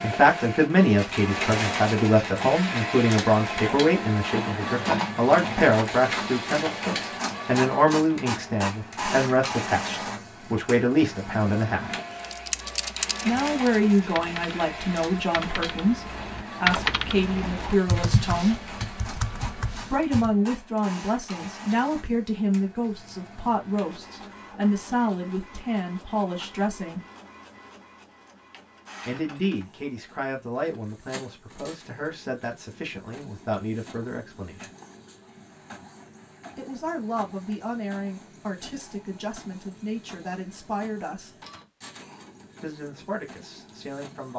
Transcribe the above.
In fact, a good many of Katie's presents had to be left at home, including a bronze paperweight in the shape of a griffin, a large pair of brass screw candlesticks, and an ormolu inkstand with 10 rests attached, which weighed at least 1.5 pounds. "Now where are you going, I'd like to know, John Perkins?" asked Katie in a querulous tone. Bright among withdrawn blessings now appeared to him the ghosts of pot roasts and the salad with tan polished dressing. And indeed, Katie's cry of delight when the plan was proposed to her said that sufficiently, without need of further explanation. "It was our love of the unerring, artistic adjustment of nature that inspired us," visited Spartacus, sailing from